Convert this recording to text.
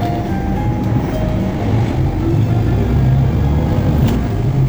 (no speech)